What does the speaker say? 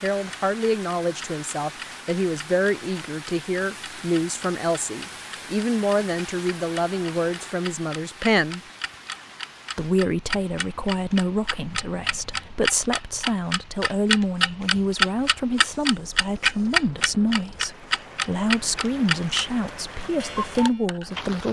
Harold hardly acknowledged to himself that he was very eager to hear news from Elsie, even more than to read the loving words from his mother's pen. The weary tailor required no rocking to rest, but slept sound till early morning, when he was roused from his slumbers by a tremendous noise. Loud screams and shouts pierced the thin walls of the little